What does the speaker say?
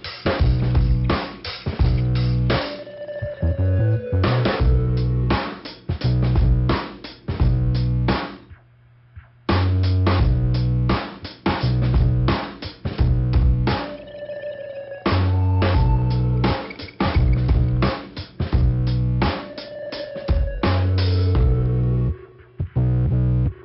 (no speech)